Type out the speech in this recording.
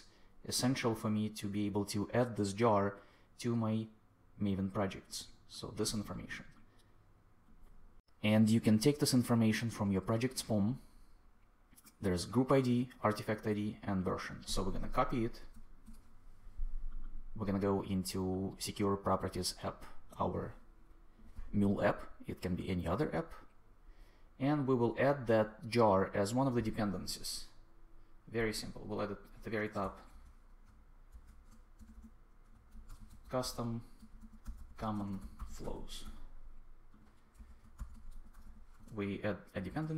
essential for me to be able to add this jar to my Maven projects. So this information. And you can take this information from your project's POM. There's group ID, artifact ID, and version. So we're going to copy it. We're going to go into Secure Properties app, our Mule app. It can be any other app. And we will add that jar as one of the dependencies. Very simple. We'll add it at the very top. Custom common flows. We add a dependency.